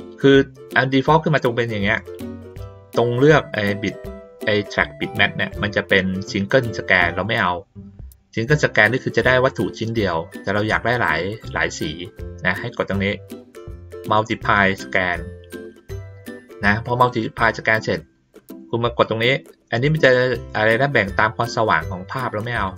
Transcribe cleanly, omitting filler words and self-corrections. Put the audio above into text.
คืออัน default ขึ้นมาตรงเป็นอย่างเงี้ยตรงเลือกtrack bitmap เนี่ยมันจะเป็น single scan เราไม่เอา single scan นี่คือจะได้วัตถุชิ้นเดียวแต่เราอยากได้หลายสีนะให้กดตรงนี้ multiply scan นะพอ multiply scan เสร็จคุณมากดตรงนี้อันนี้มันจะอะไรนะแบ่งตามความสว่างของภาพเราไม่เอา